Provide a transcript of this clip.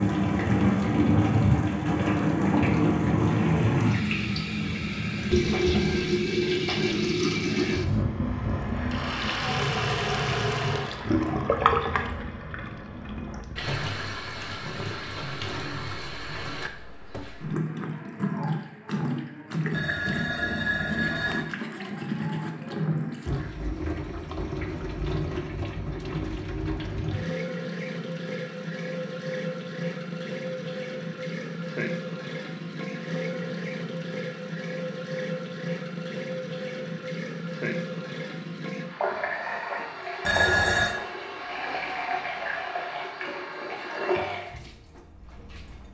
(no speech)